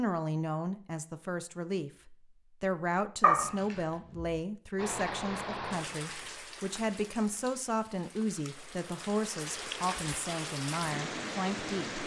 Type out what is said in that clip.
generally known as the First Relief. Their route to the Snowbill lay through sections of country which had become so soft and oozy that the horses often sank in mire, flank deep,